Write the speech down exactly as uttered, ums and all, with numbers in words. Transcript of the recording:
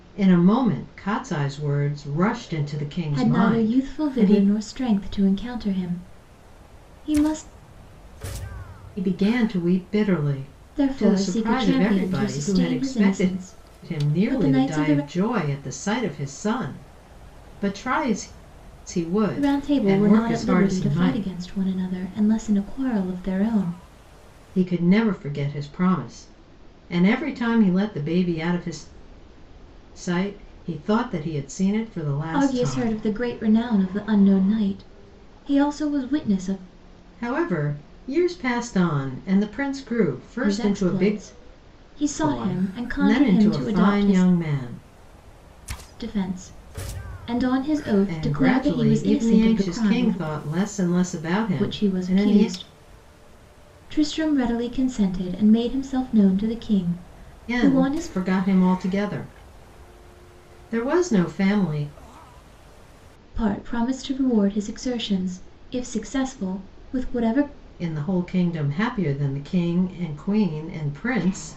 In a moment Kostiei's words rushed into the king's mind. Had neither youthful vigor he... nor strength to encounter him. He must... He began to weep bitterly, Therefore, to the surprise of everybody who had expected him nearly to die of joy at the sight of his son. But try as he would, the Round Table were not at liberty to fight against one another unless in a quarrel of their own. He could never forget his promise, and every time he let the baby out of his sight, he thought that he had seen it for the last Augeas time. heard of the great renown of the unknown knight. He also was witness of... However, years passed on, and the prince grew, first into a big He sought boy, him and conjured him into to a fine his young man. defense, and on his oath and declared that he was innocent the anxious of the crime, king thought less and less about him, which he was accused. Tristram readily consented and made himself known to the king, who on his forgot him altogether. There was no family part promised to reward his exertions, if successful, with whatever in the whole kingdom happier than the king and queen and prince